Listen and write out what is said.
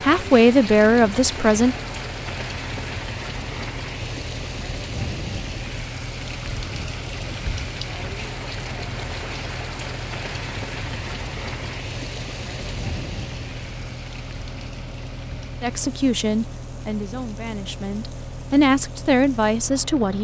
Halfway the bearer of this present execution and his own banishment, and asked their advice as to what he